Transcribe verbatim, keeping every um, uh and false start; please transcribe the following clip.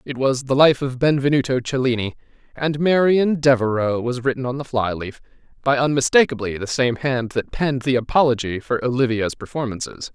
It was The Life of Benvenuto Cellini, and Marion Devereux was written on the flyleaf, by unmistakably the same hand that penned the apology for Olivia's performances.